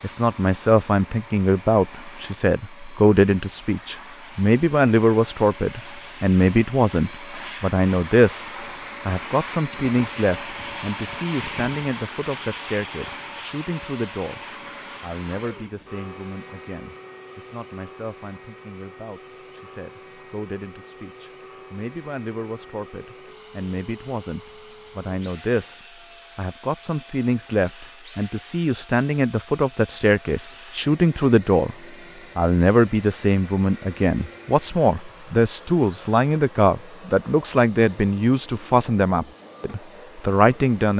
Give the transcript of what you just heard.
"It's not myself I'm thinking about," she said, goaded into speech. Maybe my liver was torpid, and maybe it wasn't. But I know this. I have got some feelings left, and to see you standing at the foot of that staircase, shooting through the door, I'll never be the same woman again. "It's not myself I'm thinking about," she said, goaded into speech. Maybe my liver was torpid, and maybe it wasn't. But I know this. I have got some feelings left, and to see you standing at the foot of that staircase, shooting through the door, I'll never be the same woman again. What's more, there's tools lying in the car that looks like they had been used to fasten them up. The writing done